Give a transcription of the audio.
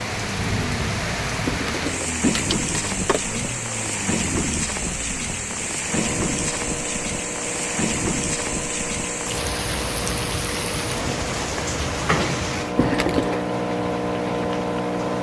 (no speech)